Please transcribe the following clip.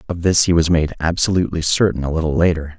Of this he was made absolutely certain a little later.